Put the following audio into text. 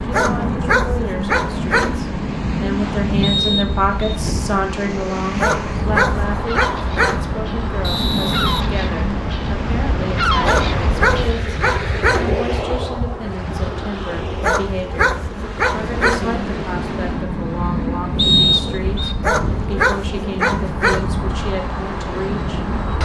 passengers on the streets, men with their hands in their pockets, sauntering along, laughing, outspoken girls clustered together, apparently excited by the boisterous independence of temper and behavior. Margaret disliked the prospect of a long walk through these streets before she came to the fields which she had planned to reach.